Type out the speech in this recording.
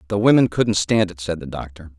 The women couldn't stand it, said the doctor.